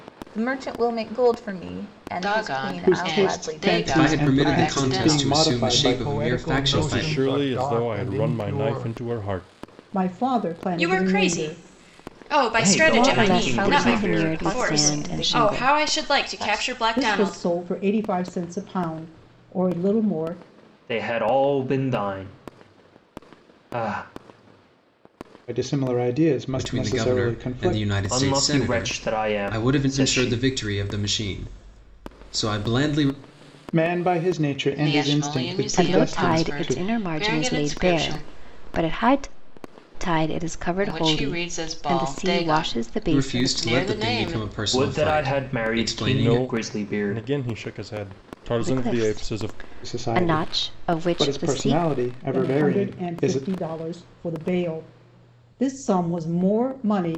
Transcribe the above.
The merchant will make gold for me, and his queen I'll gladly take. If I had permitted the contest to assume the shape of a mere faction fight, surely as though I had run my knife into her heart. My father planned. You were crazy. Oh, by stratagem I mean, not by force. Oh, how I should like to capture Black Donald. This was sold for 85 cents a pound, or a little more. They had all been thine. Dissimilar ideas must necessarily conflict. And the United States Senator, wretch that I am, I would have ensured the victory of the machine. So I blandly... Man by his nature and his instinct is predestined. At low tide, its inner margin is laid bare, but at high tide it is covered wholly, and the sea washes the basin. Refused to let the thing become a personal fight. Would that I had married King No Grizzlybeard. And again he shook his head. Tarzan of the Apes is of society. A notch of which the personality ever varied. $150 for the bale. This sum was more money